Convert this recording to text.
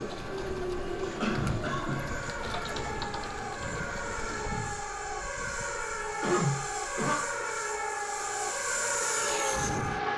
(no speech)